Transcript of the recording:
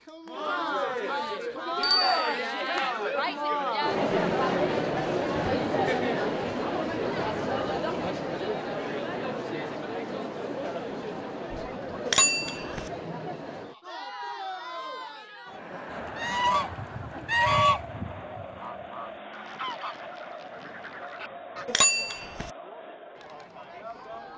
Come on.